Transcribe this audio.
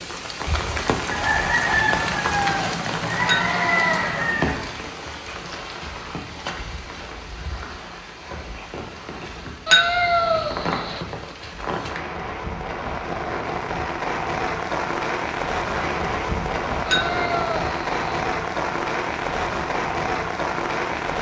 (no speech)